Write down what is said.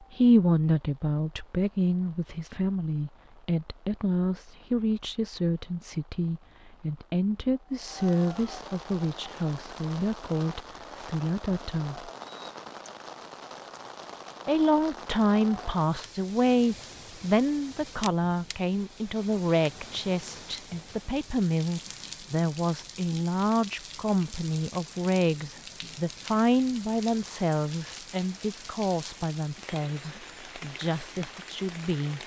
He wandered about begging with his family, and at last he reached a certain city, and entered the service of a rich householder called Sthuladatta. A long time passed away. Then the collar came into the rag chest at the paper mills. There was a large company of rags, the fine by themselves and the coarse by themselves, just as it should be.